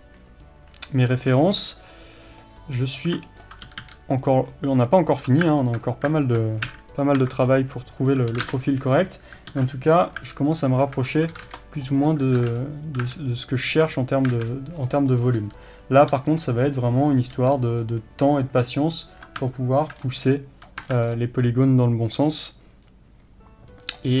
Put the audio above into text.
mes références. Je suis encore... On n'a pas encore fini, hein, on a encore pas mal de travail pour trouver le profil correct. Mais en tout cas, je commence à me rapprocher plus ou moins de ce que je cherche en termes de volume. Là, par contre, ça va être vraiment une histoire de temps et de patience pour pouvoir pousser les polygones dans le bon sens. Et